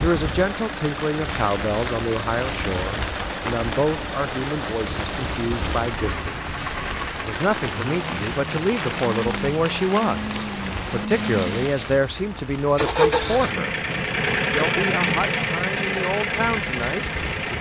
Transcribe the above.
There is a gentle tinkling of cowbells on the Ohio shore, and on both are human voices confused by distance. There's nothing for me to do but to leave the poor little thing where she was, particularly as there seemed to be no other place for her. There'll be a hot time in the old town tonight.